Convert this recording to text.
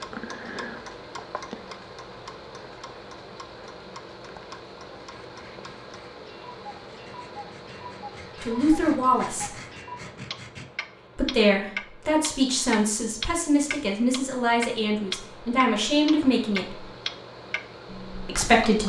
Luther Wallace. But there, that speech sounds as pessimistic as Mrs. Eliza Andrews, and I'm ashamed of making it. Expected to